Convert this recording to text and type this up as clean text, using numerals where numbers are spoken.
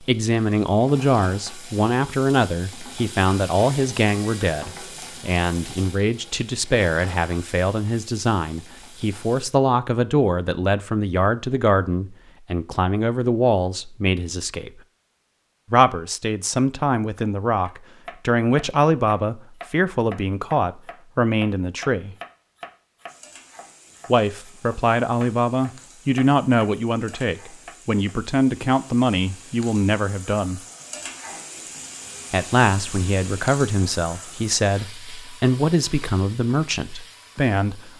Examining all the jars, one after another, he found that all his gang were dead, and, enraged to despair at having failed in his design, he forced the lock of a door that led from the yard to the garden, and climbing over the walls, made his escape. Robbers stayed some time within the rock, during which Ali Baba, fearful of being caught, remained in the tree. "Wife," replied Ali Baba, "you do not know what you undertake. When you pretend to count the money, you will never have done." At last, when he had recovered himself, he said, "And what is become of the merchant?" "Band,